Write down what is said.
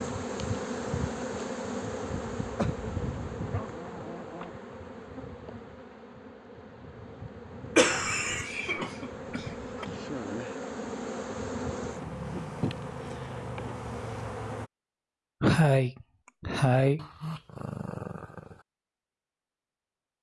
Hi, hi.